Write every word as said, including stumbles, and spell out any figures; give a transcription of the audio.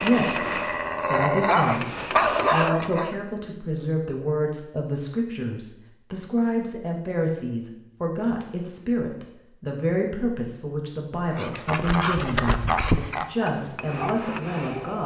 Yes, that is right. They are also careful to preserve the words of the Scriptures. The scribes and Pharisees forgot its spirit, the very purpose for which the Bible had been given them. Just and blessed Lamb of God